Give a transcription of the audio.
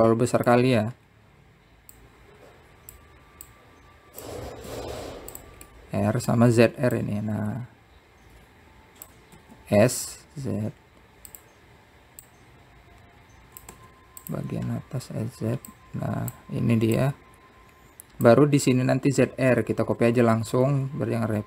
Terlalu besar kali ya. R sama ZR ini. Nah, S, Z. Bagian atas SZ. Nah, ini dia. Baru di sini nanti ZR. Kita copy aja langsung biar yang